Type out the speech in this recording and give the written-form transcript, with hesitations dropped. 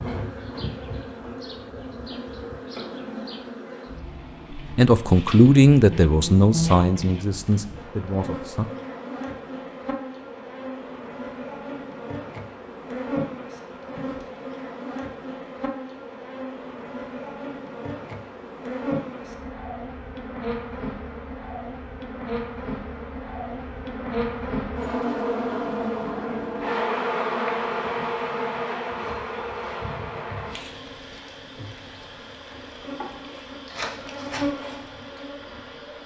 and of concluding that there was no science in existence that was of such